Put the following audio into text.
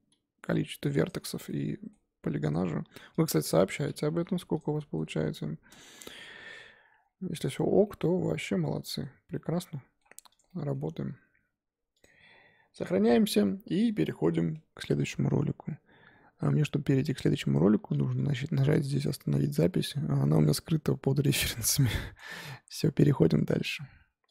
количество вертексов и полигонажа. Вы, кстати, сообщаете об этом, сколько у вас получается. Если все ок, то вообще молодцы. Прекрасно. Работаем. Сохраняемся и переходим к следующему ролику. А мне, чтобы перейти к следующему ролику, нужно нажать здесь «Остановить запись». Она у меня скрыта под референсами. Все, переходим дальше.